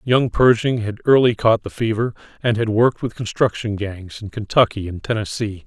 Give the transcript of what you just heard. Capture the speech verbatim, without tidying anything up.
Young Pershing had early caught the fever and had worked with construction gangs in Kentucky and Tennessee.